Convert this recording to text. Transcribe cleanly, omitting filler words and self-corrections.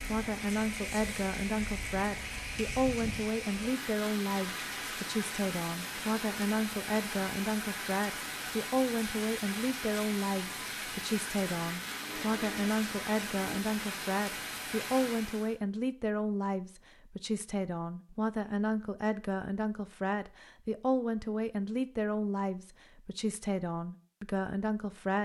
Mother and Uncle Edgar and Uncle Fred, they all went away and lived their own lives. But she stayed on. Mother and Uncle Edgar and Uncle Fred, they all went away and lived their own lives. But she stayed on. Mother and Uncle Edgar and Uncle Fred, they all went away and lived their own lives. But she stayed on. Mother and Uncle Edgar and Uncle Fred, they all went away and lived their own lives. But she stayed on. Edgar and Uncle Fred